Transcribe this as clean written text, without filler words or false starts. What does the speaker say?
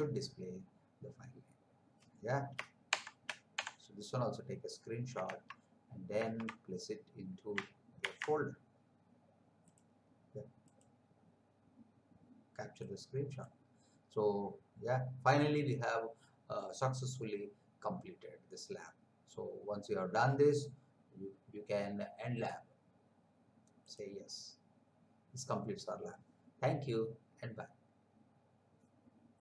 should display the file name. Yeah. So this one also take a screenshot and then place it into your folder. Yeah. Capture the screenshot. So yeah, finally we have successfully completed this lab. So once you have done this, you can end lab. Say yes. This completes our lab. Thank you and bye.